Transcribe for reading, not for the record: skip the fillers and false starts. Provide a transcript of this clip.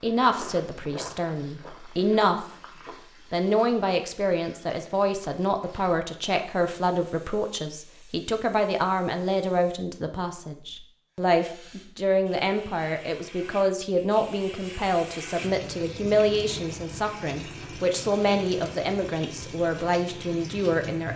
"Enough," said the priest sternly. "Enough." Then, knowing by experience that his voice had not the power to check her flood of reproaches, he took her by the arm and led her out into the passage. Life during the Empire, it was because he had not been compelled to submit to the humiliations and suffering which so many of the immigrants were obliged to endure in their